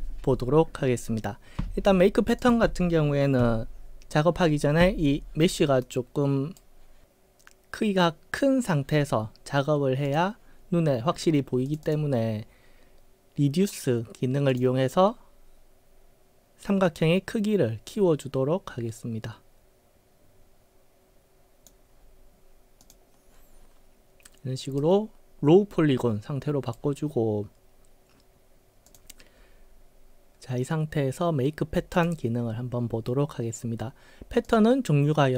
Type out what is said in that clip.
보도록 하겠습니다. 일단 메이크 패턴 같은 경우에는 작업하기 전에 이 메쉬가 조금 크기가 큰 상태에서 작업을 해야 눈에 확실히 보이기 때문에 리듀스 기능을 이용해서 삼각형의 크기를 키워주도록 하겠습니다. 이런 식으로 로우 폴리곤 상태로 바꿔주고, 자, 이 상태에서 메이크 패턴 기능을 한번 보도록 하겠습니다. 패턴은 종류가